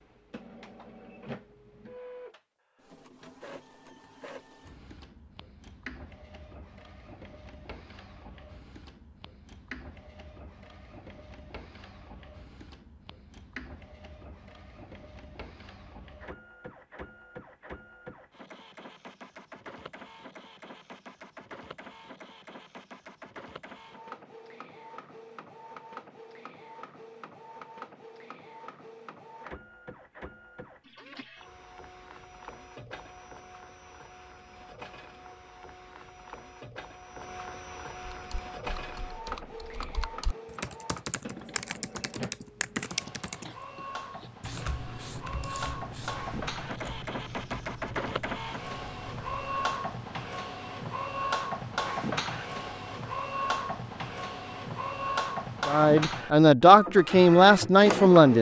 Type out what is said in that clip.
And the doctor came last night from London.